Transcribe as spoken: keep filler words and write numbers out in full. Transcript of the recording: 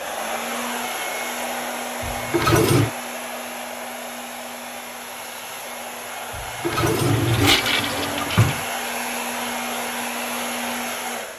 (no speech)